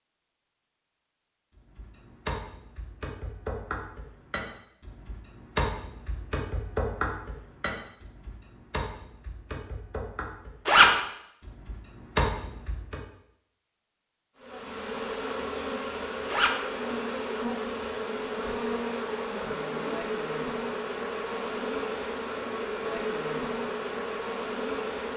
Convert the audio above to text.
(no speech)